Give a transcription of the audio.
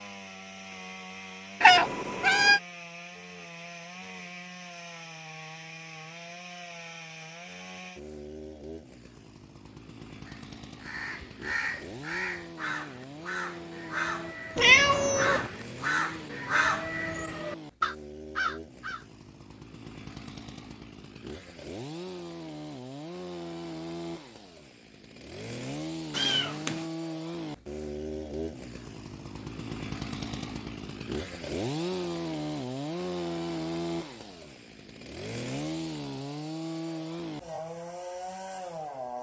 (no speech)